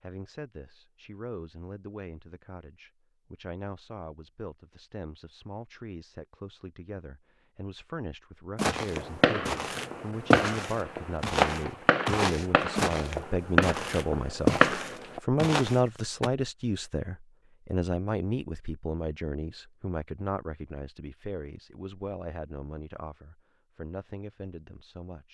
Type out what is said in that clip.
Having said this, she rose and led the way into the cottage, which I now saw was built of the stems of small trees set closely together, and was furnished with rough chairs and tables, from which even the bark had not been removed. The woman, with a smile, begged me not to trouble myself, for money was not of the slightest use there, and as I might meet with people in my journeys, whom I could not recognize to be fairies, it was well I had no money to offer, for nothing offended them so much